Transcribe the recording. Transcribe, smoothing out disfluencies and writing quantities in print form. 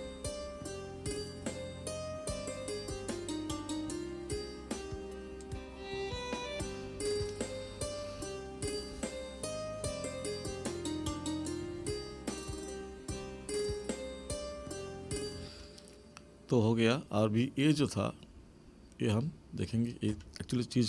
तो हो गया। और भी ये जो था ये हम देखेंगे, एक्चुअली चीज़